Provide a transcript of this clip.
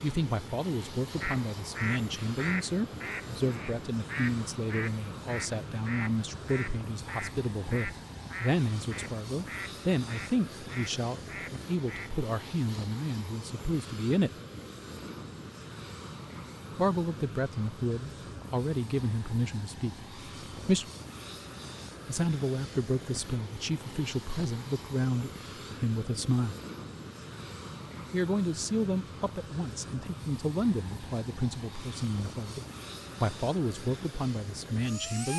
You think my father was worked upon by this man Chamberlain, sir? Observed Breton a few minutes later when they had all sat down around Mr. Quarterpage's hospitable hearth. Then, answered Spargo, then I think we shall be able to put our hands on the man who is supposed to be in it. Spargo looked at Breton, who had already given him permission to speak. The sound of the laughter broke the spell. The chief official present looked round him with a smile. We are going to seal them up at once and take them to London, replied the principal person in authority. My father was worked upon by this man Chamberlain.